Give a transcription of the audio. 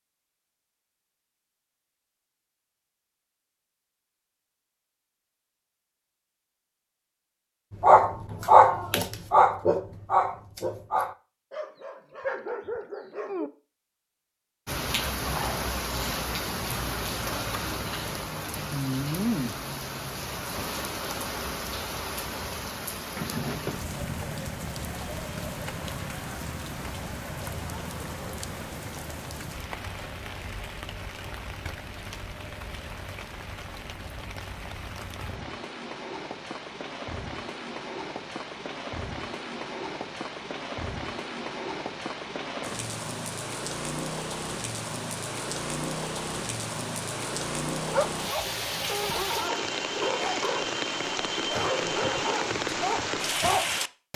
(no speech)